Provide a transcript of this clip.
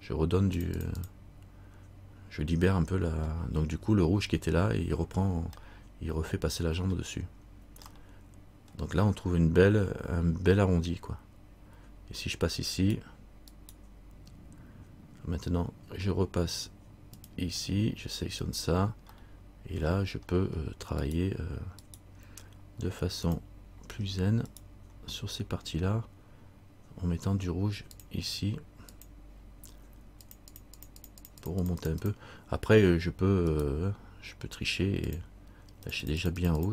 Je redonne du... Je libère un peu la... Donc du coup le rouge qui était là, et il reprend... Il refait passer la jambe dessus. Donc là on trouve un bel arrondi quoi. Et si je passe ici... Maintenant je repasse ici, je sélectionne ça. Et là je peux travailler de façon plus zen sur ces parties là. En mettant du rouge ici. Pour remonter un peu. Après je peux tricher et là je suis déjà bien rouge.